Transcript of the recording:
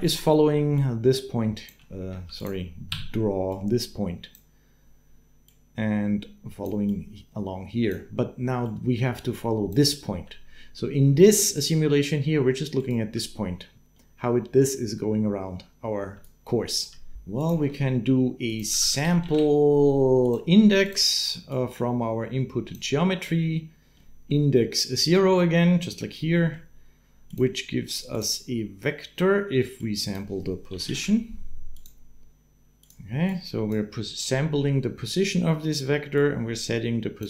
is following this point, draw this point and following along here. But now we have to follow this point. So in this simulation here, we're just looking at this point, how this is going around our course. Well, we can do a sample index from our input geometry, index 0 again, just like here, which gives us a vector if we sample the position. Okay, so we're sampling the position of this vector and we're setting the